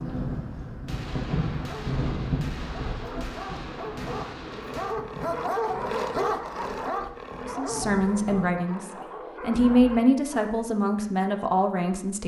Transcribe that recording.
Sermons and writings, and he made many disciples amongst men of all ranks and stations.